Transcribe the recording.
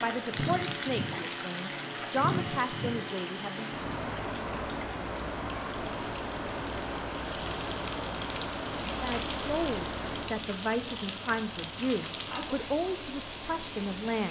By the deported snakes, he explained. John McCaskill and his lady had been... Bad souls, that the vices and crimes would do, but only to this question of land.